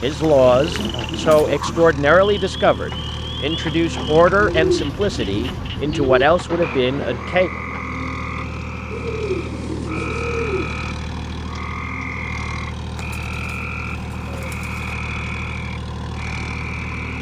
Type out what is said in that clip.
His laws, so extraordinarily discovered, introduce order and simplicity into what else would have been a chaos.